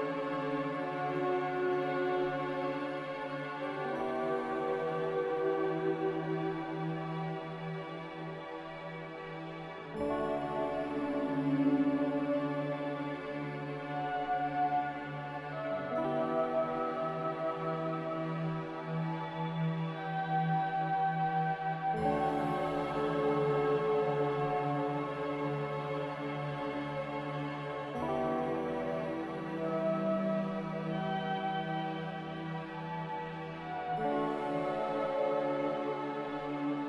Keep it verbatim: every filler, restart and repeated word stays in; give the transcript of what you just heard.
(no speech)